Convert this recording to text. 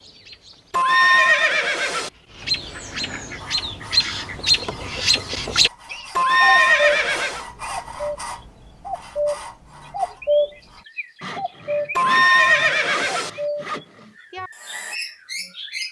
(no speech)